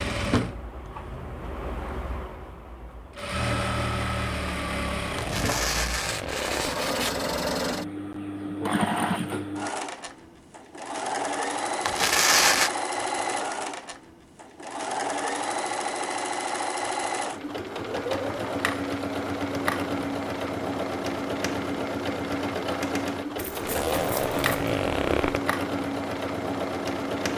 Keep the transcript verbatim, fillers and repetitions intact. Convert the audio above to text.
(no speech)